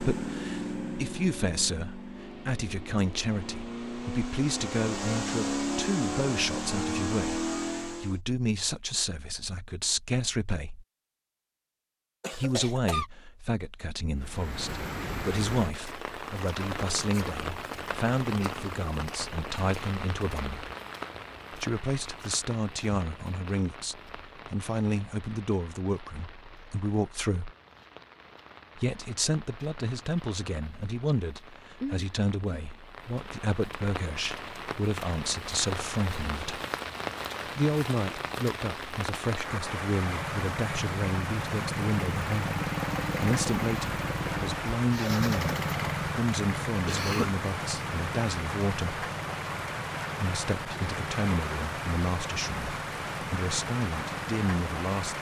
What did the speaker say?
But if you, fair sir, out of your kind charity, would be pleased to go and drop 2 bow shots out of your way, you would do me such a service as I could scarce repay. He was away, faggot-cutting in the forest, but his wife, a ruddy, bustling dame, found the needful garments and tied them into a bundle. She replaced the starred tiara on her ringlets, and finally opened the door of the workroom, and we walked through. Yet it sent the blood to his temples again, and he wondered, as he turned away, what the Abbot Bergersh would have answered to so frank a note. The old knight looked up as a fresh gust of wind with a dash of rain beat against the window behind him. An instant later, it was blinding moon, crimson foams rolling above us, and a dazzle of water. And I stepped into the terminal room in the master's room, under a skylight dim with the last